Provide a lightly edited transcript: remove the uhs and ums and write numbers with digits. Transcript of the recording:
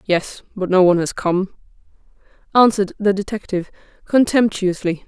"Yes, but no one has come," answered the detective contemptuously.